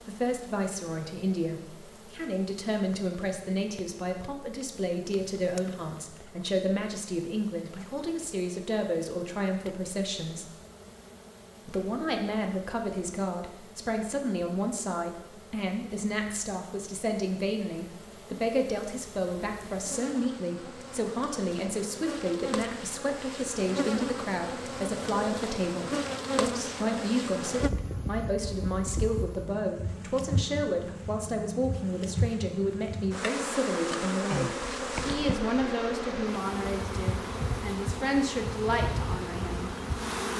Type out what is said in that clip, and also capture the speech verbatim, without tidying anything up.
The first viceroy to India, Canning determined to impress the natives by a pomp and display dear to their own hearts, and show the majesty of England by holding a series of durbos or triumphal processions. The one-eyed man who covered his guard sprang suddenly on one side, and, as Nat's staff was descending vainly, the beggar dealt his foe a back thrust so neatly, so heartily and so swiftly that Nat was swept off the stage into the crowd as a fly off the table. Just like you, gossip, I boasted of my skill with the bow. 'Twas in Sherwood, whilst I was walking with a stranger who had met me very civilly on the way. He is one of those to whom honour is due, and his friends should delight to honour him.